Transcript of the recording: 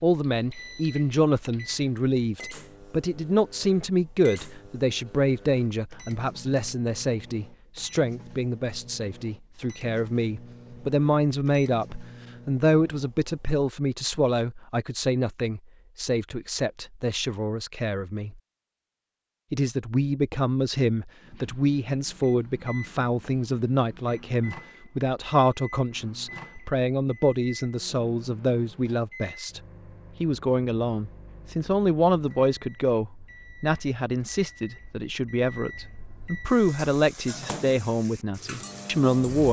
All the men, even Jonathan, seemed relieved. But it did not seem to me good that they should brave danger and perhaps lessen their safety, strength being the best safety, through care of me. But their minds were made up, and though it was a bitter pill for me to swallow, I could say nothing, save to accept their chivalrous care of me. It is that we become as him, that we henceforward become foul things of the night like him, without heart or conscience, preying on the bodies and the souls of those we love best. He was going alone. Since only one of the boys could go, Natty had insisted that it should be Everett, and Prue had elected to stay home with Natty. On the wharf